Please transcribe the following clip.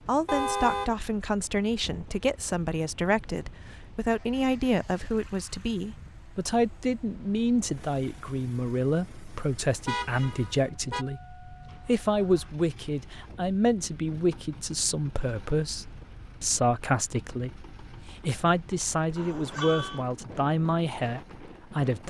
All then stalked off in consternation to get somebody as directed, without any idea of who it was to be. "But I didn't mean to dye it green, Marilla," protested Anne dejectedly. "If I was wicked, I meant to be wicked to some purpose." Sarcastically, "If I'd decided it was worthwhile to dye my hair, I'd have